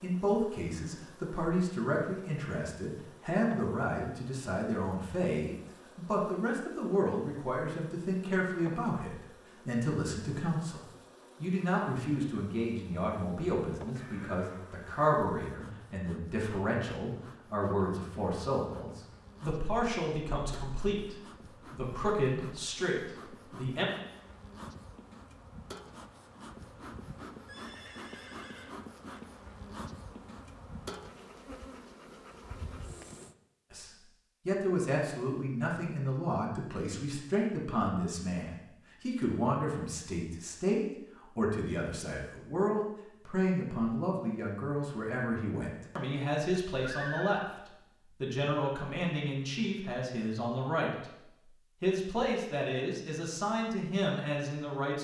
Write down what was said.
In both cases, the parties directly interested have the right to decide their own fate, but the rest of the world requires them to think carefully about it and to listen to counsel. You do not refuse to engage in the automobile business because the carburetor and the differential are words of 4 syllables. The partial becomes complete, the crooked straight, the empty. Yet there was absolutely nothing in the law to place restraint upon this man. He could wander from state to state, or to the other side of the world, preying upon lovely young girls wherever he went. The army has his place on the left. The general commanding-in-chief has his on the right. His place, that is assigned to him as in the rights